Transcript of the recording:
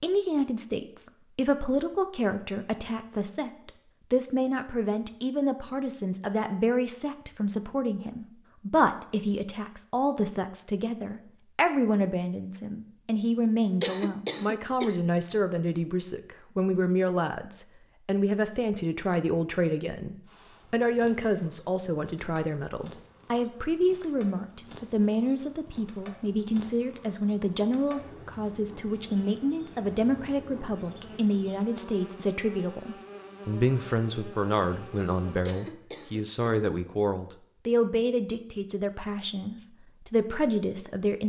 In the United States, if a political character attacks a sect, this may not prevent even the partisans of that very sect from supporting him. But if he attacks all the sects together, everyone abandons him, and he remains alone. My comrade and I served under de Brissac when we were mere lads, and we have a fancy to try the old trade again. And our young cousins also want to try their mettle. I have previously remarked that the manners of the people may be considered as one of the general causes to which the maintenance of a democratic republic in the United States is attributable. And being friends with Bernard, went on Beryl, he is sorry that we quarreled. They obey the dictates of their passions, to the prejudice of their